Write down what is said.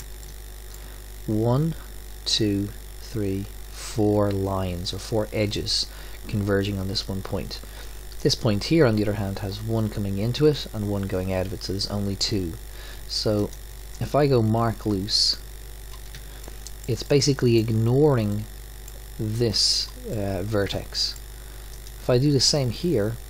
1, 2, 3, 4 lines or 4 edges converging on this one point. This point here, on the other hand, has one coming into it and one going out of it, so there's only 2. So if I go mark loose, it's basically ignoring this vertex. If I do the same here,